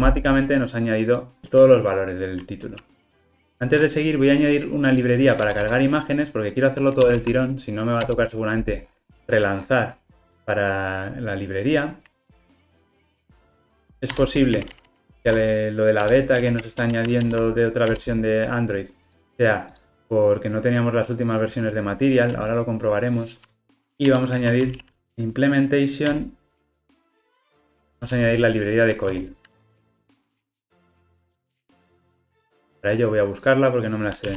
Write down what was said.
automáticamente nos ha añadido todos los valores del título. Antes de seguir voy a añadir una librería para cargar imágenes porque quiero hacerlo todo del tirón, si no me va a tocar seguramente relanzar para la librería. Es posible que lo de la beta que nos está añadiendo de otra versión de Android sea porque no teníamos las últimas versiones de Material, ahora lo comprobaremos. Y vamos a añadir Implementation, vamos a añadir la librería de Coil. Para ello voy a buscarla porque no me la sé